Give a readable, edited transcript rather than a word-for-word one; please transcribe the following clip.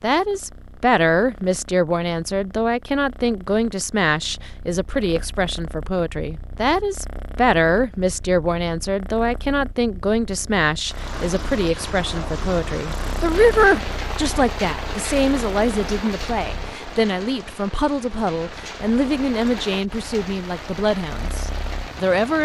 "That is better," Miss Dearborn answered, "though I cannot think 'going to smash' is a pretty expression for poetry." "That is better," Miss Dearborn answered, "though I cannot think 'going to smash' is a pretty expression for poetry." "The river!" Just like that, the same as Eliza did in the play. Then I leaped from puddle to puddle, and Living and Emma Jane pursued me like the bloodhounds. "They're ever